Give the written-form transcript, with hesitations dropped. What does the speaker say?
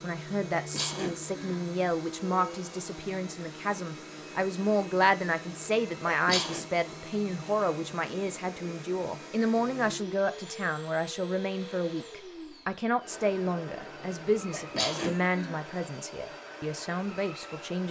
When I heard that still, sickening yell which marked his disappearance in the chasm, I was more glad than I can say that my eyes were spared the pain and horror which my ears had to endure. In the morning I shall go up to town, where I shall remain for a week. I cannot stay longer, as business affairs demand my presence here. A sound base will change